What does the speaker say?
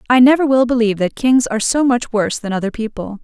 I never will believe that kings are so much worse than other people.